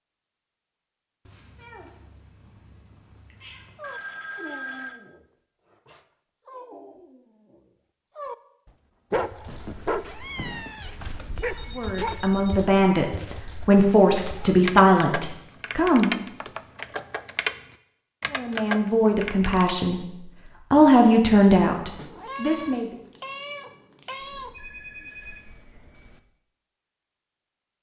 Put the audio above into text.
Words among the bandits when forced to be silent. Come, a man void of compassion. I'll have you turned out. This may